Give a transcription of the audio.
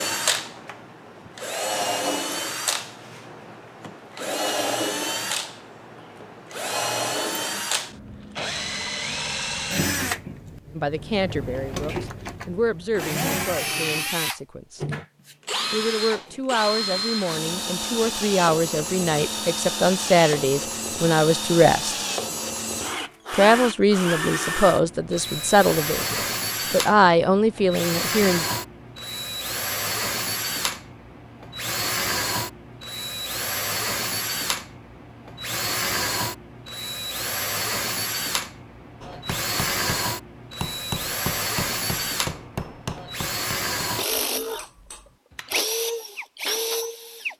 By the Canterbury books, and were observing him closely in consequence. He would work 2 hours every morning and 2 or 3 hours every night, except on Saturdays when I was to rest. Travers reasonably supposed that this would settle the business, but I, only feeling that hearing